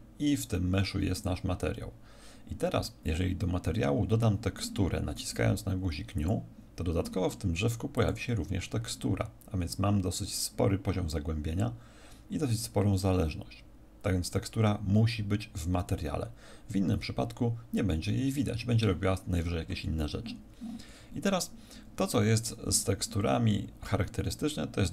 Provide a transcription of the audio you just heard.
i w tym meszu jest nasz materiał. I teraz, jeżeli do materiału dodam teksturę, naciskając na guzik New, to dodatkowo w tym drzewku pojawi się również tekstura, a więc mam dosyć spory poziom zagłębienia i dosyć sporą zależność. Tak więc tekstura musi być w materiale. W innym przypadku nie będzie jej widać, będzie robiła najwyżej jakieś inne rzeczy. I teraz to, co jest z teksturami charakterystyczne, to jest